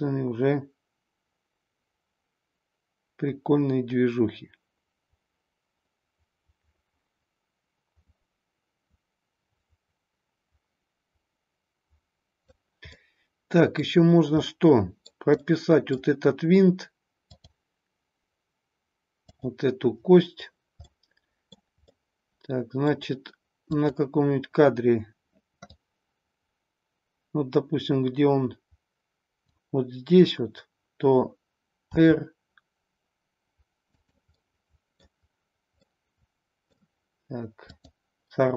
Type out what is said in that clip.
собственные уже прикольные движухи. Так, еще можно что? Прописать вот этот винт, вот эту кость. Так, значит, на каком-нибудь кадре, вот, допустим, где он вот здесь вот, то R. Так,